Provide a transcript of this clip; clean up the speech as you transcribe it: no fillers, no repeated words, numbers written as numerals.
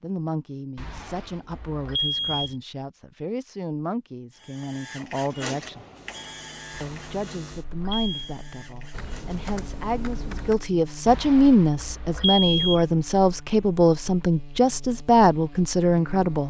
Then the monkey made such an uproar with his cries and shouts that very soon monkeys came running from all directions. Judges with the mind of that devil, and hence Agnes was guilty of such a meanness as many who are themselves capable of something just as bad will consider incredible.